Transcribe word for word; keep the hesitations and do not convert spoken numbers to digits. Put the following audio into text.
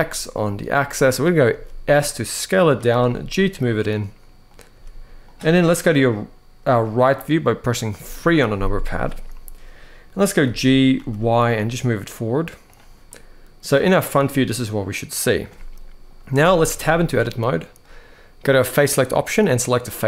X on the axis. We're going to go S to scale it down, G to move it in. And then let's go to your our right view by pressing three on the number pad. And let's go G, Y, and just move it forward. So in our front view, this is what we should see. Now let's tab into edit mode. Go to our face select option and select the face.